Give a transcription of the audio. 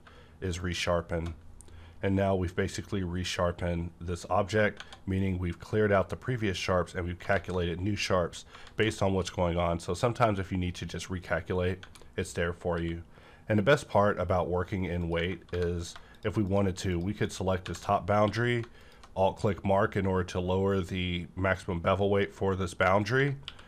is resharpen. And now we've basically resharpened this object, meaning we've cleared out the previous sharps and we've calculated new sharps based on what's going on. So sometimes if you need to just recalculate, it's there for you. And the best part about working in Weight is if we wanted to, we could select this top boundary, alt-click mark in order to lower the maximum bevel weight for this boundary.